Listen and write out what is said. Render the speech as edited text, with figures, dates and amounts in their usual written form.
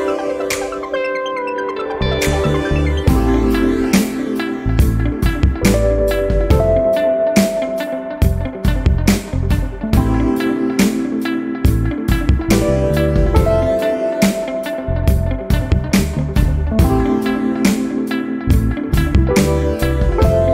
(no speech)